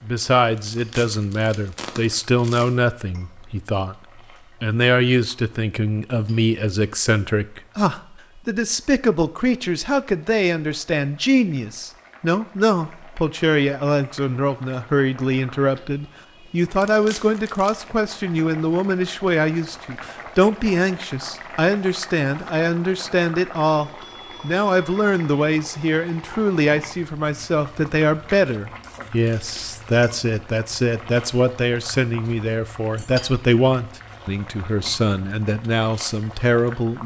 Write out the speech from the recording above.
Besides, it doesn't matter. They still know nothing, he thought. And they are used to thinking of me as eccentric. Ah, the despicable creatures! How could they understand genius? No, Pulcheria Alexandrovna hurriedly interrupted. You thought I was going to cross-question you in the womanish way I used to. Don't be anxious. I understand it all. Now I've learned the ways here, and truly I see for myself that they are better. Yes, that's it. That's what they are sending me there for. That's what they want. To her son, and that now some terrible